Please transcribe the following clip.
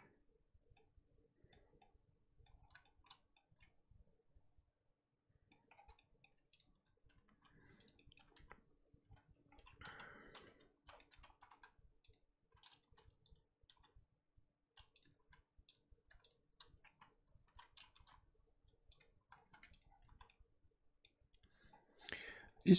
Et